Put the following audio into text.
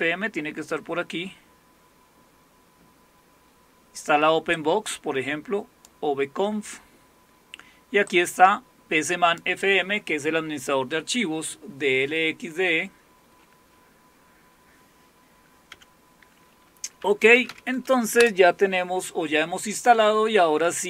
PM tiene que estar por aquí. Instala OpenBox, por ejemplo, obconf. Y aquí está pcman FM, que es el administrador de archivos de LXDE. Ok, entonces ya tenemos o ya hemos instalado y ahora sí